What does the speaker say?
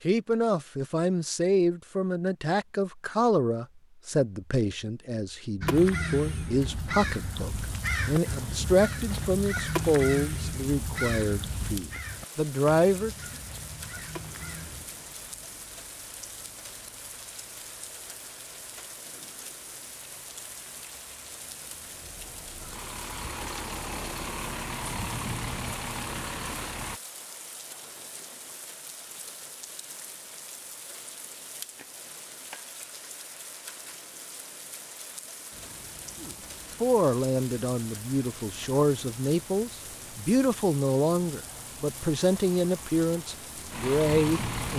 "Cheap enough if I'm saved from an attack of cholera," said the patient as he drew forth his pocketbook and abstracted from its folds the required fee. The driver landed on the beautiful shores of Naples, beautiful no longer, but presenting an appearance gray